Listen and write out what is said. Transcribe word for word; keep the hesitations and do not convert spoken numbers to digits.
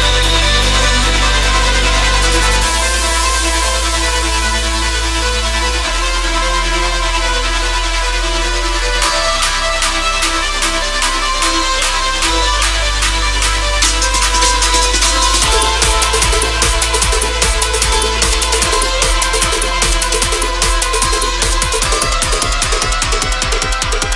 (no speech)